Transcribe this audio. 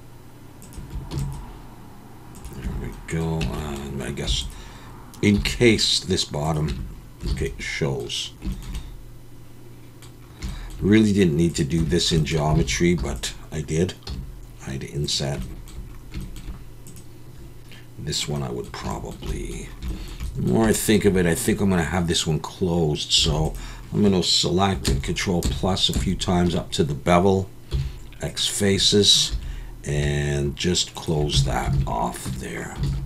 There we go. And I guess in case this bottom shows. Really didn't need to do this in geometry, but I did. I had to inset. This one I would probably, the more I think of it, I think I'm going to have this one closed. So I'm going to select and Control plus a few times up to the bevel, X faces, and just close that off there.